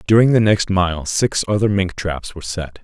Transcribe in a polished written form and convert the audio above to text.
During the next mile, 6 other mink traps were set.